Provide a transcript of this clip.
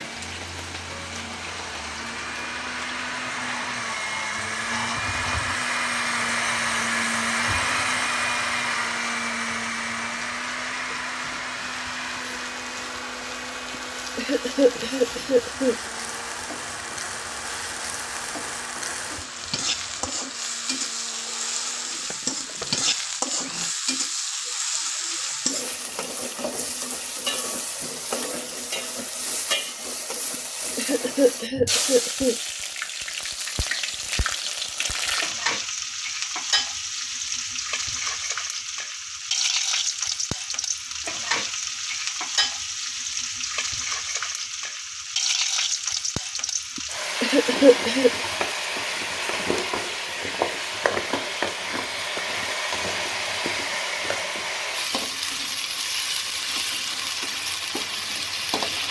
(no speech)